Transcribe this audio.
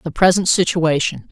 the present situation.